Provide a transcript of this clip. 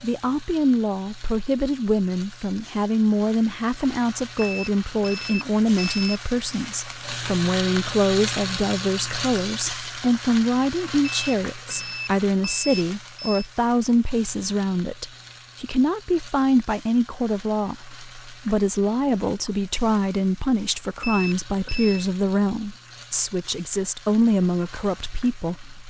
The Oppian Law prohibited women from having more than half an ounce of gold employed in ornamenting their persons, from wearing clothes of diverse colors, and from riding in chariots, either in the city or 1,000 paces round it. She cannot be fined by any court of law, but is liable to be tried and punished for crimes by peers of the realm, which exist only among a corrupt people